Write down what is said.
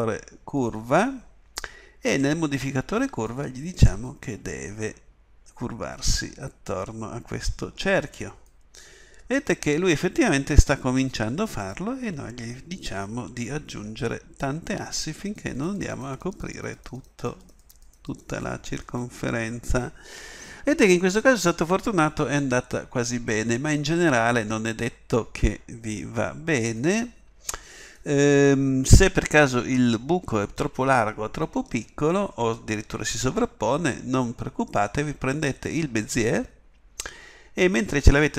curva, e nel modificatore curva gli diciamo che deve curvarsi attorno a questo cerchio. Vedete che lui effettivamente sta cominciando a farlo e noi gli diciamo di aggiungere tante assi finché non andiamo a coprire tutta la circonferenza. Vedete che in questo caso è stato fortunato, è andata quasi bene, ma in generale non è detto che vi va bene. Se per caso il buco è troppo largo o troppo piccolo o addirittura si sovrappone, non preoccupatevi, prendete il Bezier e mentre ce l'avete